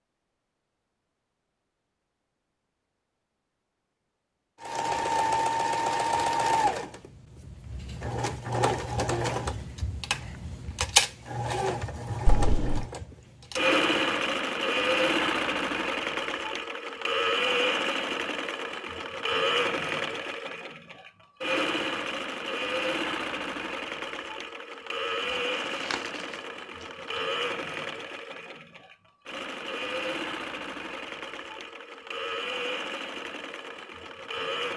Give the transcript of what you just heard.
(no speech)